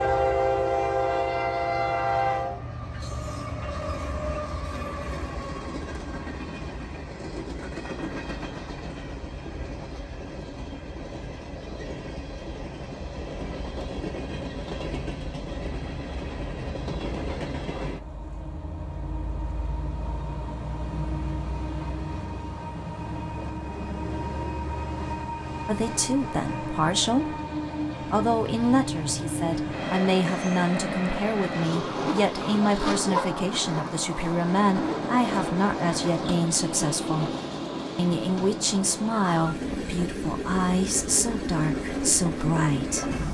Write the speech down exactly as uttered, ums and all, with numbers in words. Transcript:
Are they too, then, partial? Although in letters, he said, I may have none to compare with me, yet in my personification of the superior man, I have not as yet been successful. In the enriching smile, beautiful eyes, so dark, so bright.